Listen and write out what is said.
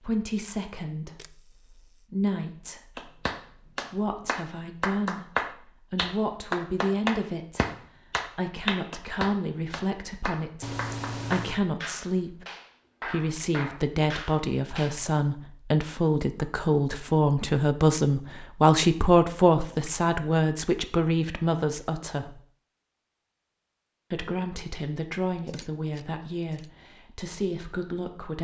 22nd night. What have I done? And what will be the end of it? I cannot calmly reflect upon it. I cannot sleep. He received the dead body of her son, and folded the cold form to her bosom, while she poured forth the sad words which bereaved mothers utter. Had granted him the drawing of the weir that year, to see if good luck would